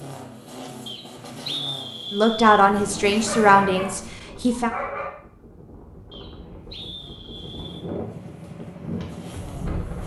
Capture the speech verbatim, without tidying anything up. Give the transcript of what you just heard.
Looked out on his strange surroundings, he found...